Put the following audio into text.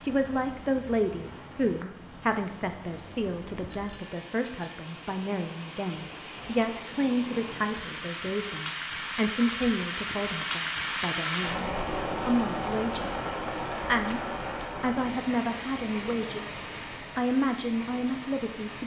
She was like those ladies who, having set their seal to the death of their first husbands by marrying again, yet cling to the title they gave them, and continue to call themselves by their name, unless wages. And, as I have never had any wages, I imagine I am at liberty to